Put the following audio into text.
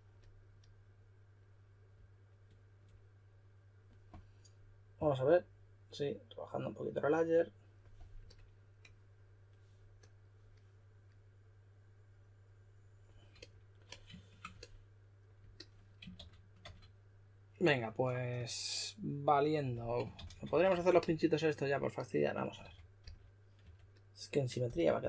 Vamos a ver. Sí, trabajando un poquito el layer. Venga, pues valiendo. ¿Podríamos hacer los pinchitos estos ya por fastidiar? Vamos a ver. Es que en simetría va a quedar.